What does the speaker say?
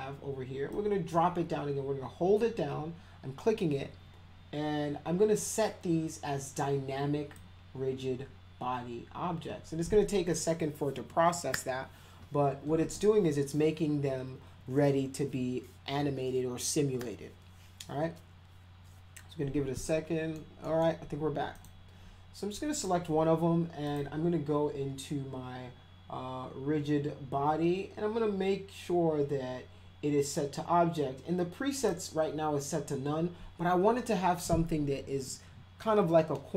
have over here. We're going to drop it down again. We're going to hold it down. I'm clicking it, and I'm going to set these as dynamic rigid body objects. And it's going to take a second for it to process that, but what it's doing is it's making them ready to be animated or simulated. All right, so I'm going to give it a second. All right, I think we're back. So I'm just going to select one of them, and I'm going to go into my rigid body, and I'm going to make sure that it is set to object. And the presets right now is set to none, but I wanted to have something that is kind of like a